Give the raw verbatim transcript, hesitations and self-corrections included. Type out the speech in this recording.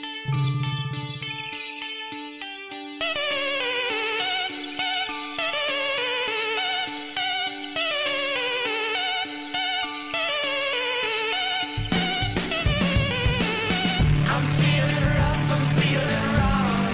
(no speech)